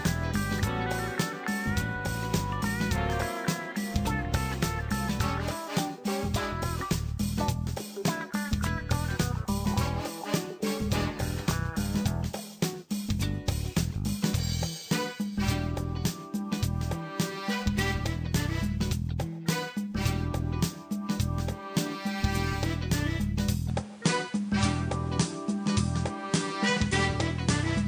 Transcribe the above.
(no speech)